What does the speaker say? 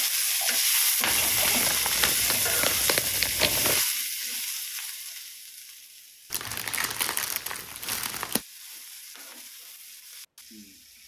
(no speech)